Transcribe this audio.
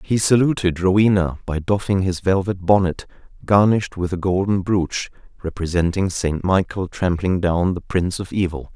He saluted Rowena by doffing his velvet bonnet, garnished with a golden brooch, representing Saint Michael trampling down the Prince of Evil.